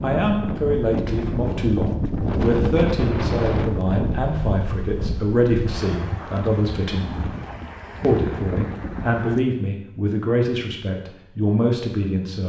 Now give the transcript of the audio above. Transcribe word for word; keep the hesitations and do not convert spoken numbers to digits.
I am very lately from off Toulon, where the thirteenth sail of the line and five frigates are ready for sea, and others fitting. Hold it for me, and believe me, with the greatest respect, your most obedient servant,